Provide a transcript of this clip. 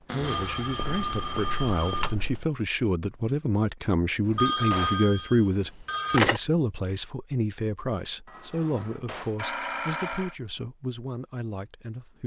However, she was braced up for a trial, and she felt assured that whatever might come she would be able to go through with it, and to sell the place for any fair price, so long, of course, as the purchaser was one I liked and who